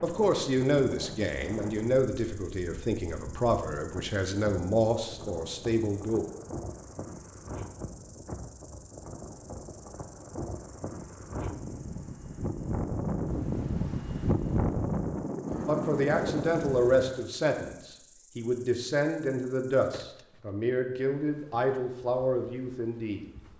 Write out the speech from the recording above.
Of course, you know this game, and you know the difficulty of thinking of a proverb which has no moss or stable door. But for the accidental arrest of sentence, he would descend into the dust, a mere gilded, idle flower of youth indeed.